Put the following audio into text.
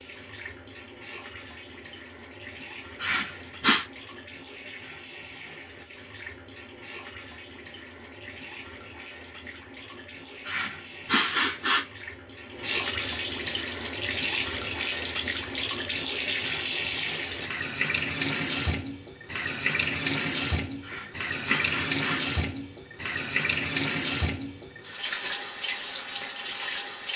(no speech)